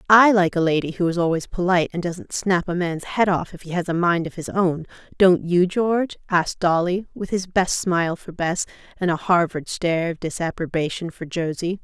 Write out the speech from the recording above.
I like a lady who is always polite and doesn't snap a man's head off if he has a mind of his own. Don't you, George? Asked Dolly, with his best smile for Bess and a Harvard stare of disapprobation for Josie.